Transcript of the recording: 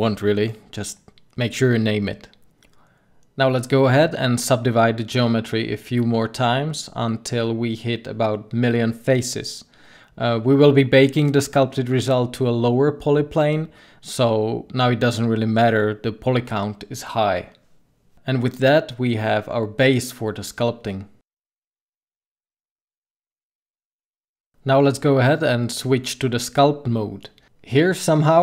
want really, just make sure you name it. Now let's go ahead and subdivide the geometry a few more times until we hit about 1,000,000 faces. We will be baking the sculpted result to a lower polyplane, so now it doesn't really matter, the poly count is high. And with that we have our base for the sculpting. Now let's go ahead and switch to the sculpt mode. Here somehow